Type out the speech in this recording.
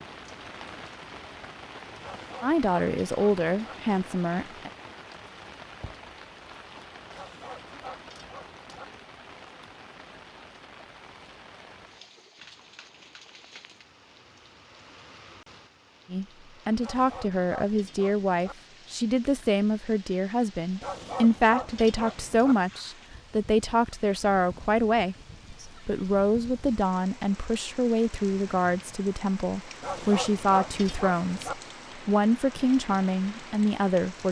My daughter is older, handsomer, and to talk to her of his dear wife. She did the same of her dear husband. In fact, they talked so much that they talked their sorrow quite away, but rose with the dawn and pushed her way through the guards to the temple, where she saw 2 thrones, one for King Charming and the other for